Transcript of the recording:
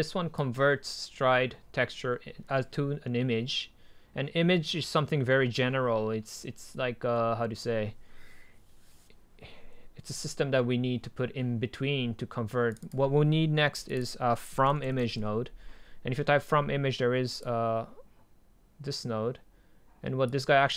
This one converts stride texture to an image. An image is something very general. It's like how to say? It's a system that we need to put in between to convert. What we'll need next is a from image node. And if you type from image, there is this node. And what this guy actually